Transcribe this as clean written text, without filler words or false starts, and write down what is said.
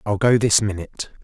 I'll go this minute.